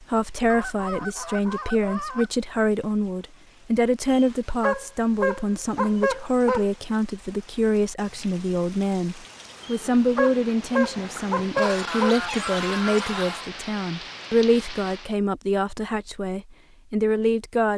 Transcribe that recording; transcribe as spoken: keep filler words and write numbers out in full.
Half terrified at this strange appearance, Richard hurried onward, and at a turn of the path stumbled upon something which horribly accounted for the curious action of the old man. With some bewildered intention of summoning aid, he left the body and made towards the town. The relief guard came up the after hatchway, and the relieved guard